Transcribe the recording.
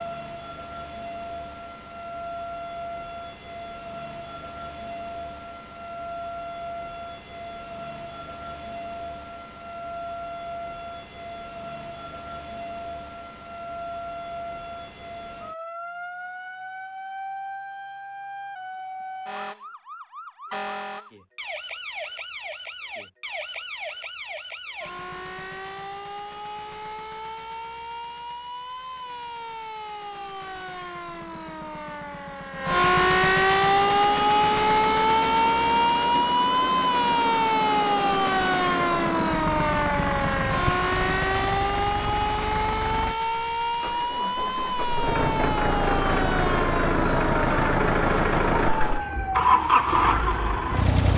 (no speech)